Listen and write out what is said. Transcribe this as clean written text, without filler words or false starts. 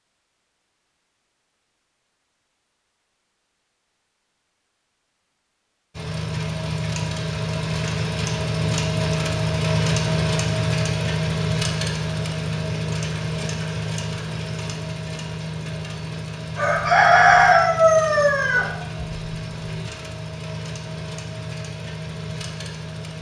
(no speech)